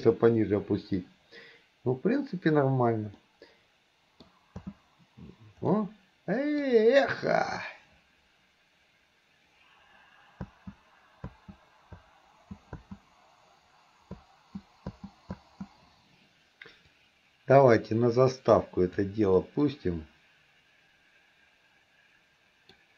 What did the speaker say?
пониже опустить. Ну, в принципе, нормально. О, эха! Давайте на заставку это дело пустим.